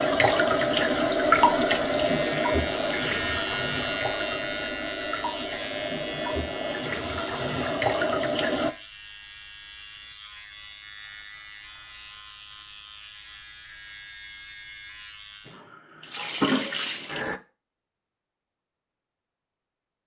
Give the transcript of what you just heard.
(no speech)